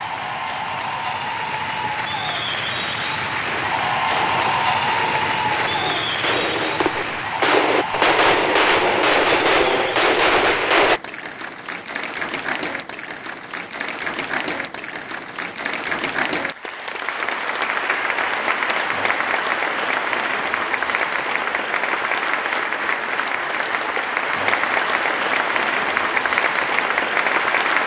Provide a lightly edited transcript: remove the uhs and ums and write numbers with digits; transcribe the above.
(no speech)